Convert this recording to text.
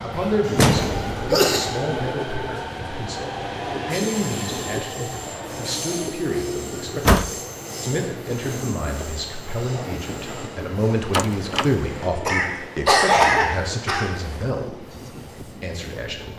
Upon their base, this small metal pier console, handing the means to agitate, he stood period expectantly. Smith entered the mind of his compelling agent at a moment when he was clearly off duty. He expected to have such a thing as a bell, answered Ashton